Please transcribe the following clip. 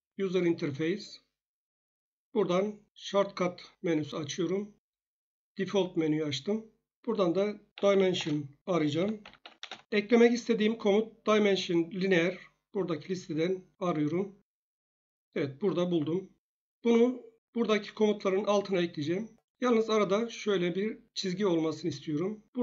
User Interface. Buradan Shortcut menüsü açıyorum. Default menüyü açtım. Buradan da Dimension arayacağım. Eklemek istediğim komut Dimension Linear. Buradaki listeden arıyorum. Evet, burada buldum. Bunu buradaki komutların altına ekleyeceğim. Yalnız arada şöyle bir çizgi olmasını istiyorum.